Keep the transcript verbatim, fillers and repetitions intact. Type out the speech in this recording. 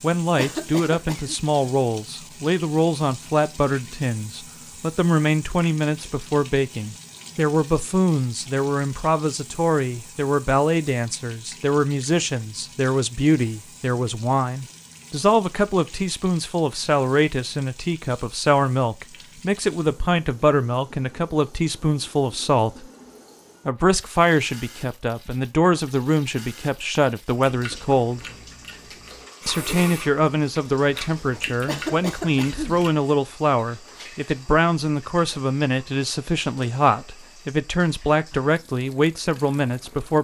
When light, do it up into small rolls. Lay the rolls on flat buttered tins. Let them remain twenty minutes before baking. There were buffoons, there were improvisatori, there were ballet dancers, there were musicians, there was beauty, there was wine. Dissolve a couple of teaspoons full of saleratus in a teacup of sour milk. Mix it with a pint of buttermilk and a couple of teaspoons full of salt. A brisk fire should be kept up, and the doors of the room should be kept shut if the weather is cold. Ascertain if your oven is of the right temperature. When cleaned, throw in a little flour. If it browns in the course of a minute, it is sufficiently hot. If it turns black directly, wait several minutes before